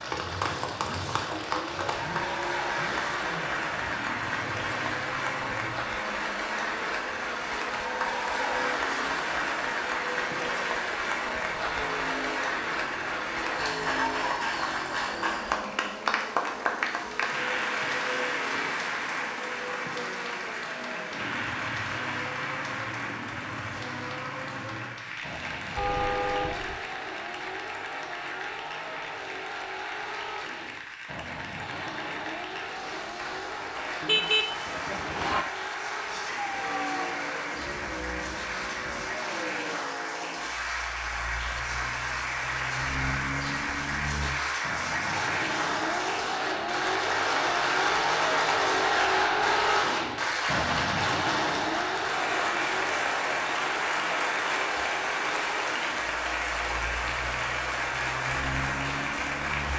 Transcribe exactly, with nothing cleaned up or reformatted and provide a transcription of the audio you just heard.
(no speech)